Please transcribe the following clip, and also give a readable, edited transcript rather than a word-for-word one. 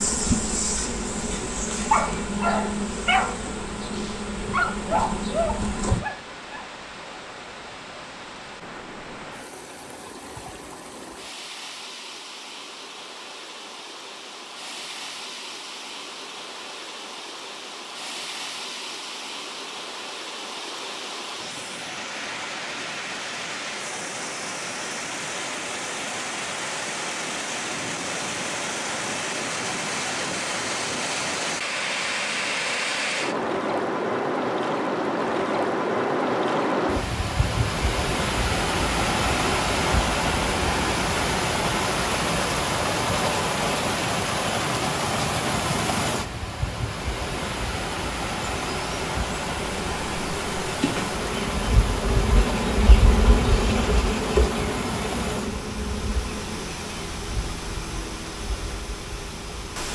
(no speech)